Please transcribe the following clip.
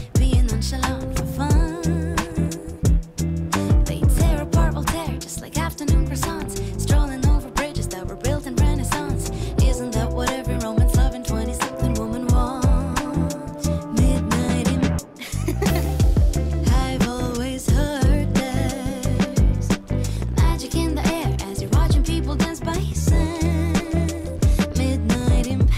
being nonchalant for fun. They tear apart Voltaire just like afternoon croissants, strolling over bridges that were built in Renaissance. Isn't that what every romance loving 20-something woman wants? Midnight in I've always heard there's magic in the air as you're watching people dance by sand. Midnight in